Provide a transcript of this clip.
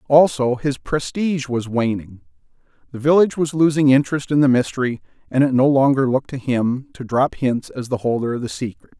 Also, his prestige was waning. The village was losing interest in the mystery, and it no longer looked to him to drop hints as the holder of the secret.